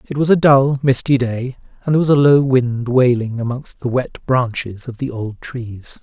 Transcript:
It was a dull, misty day, and there was a low wind wailing amongst the wet branches of the old trees.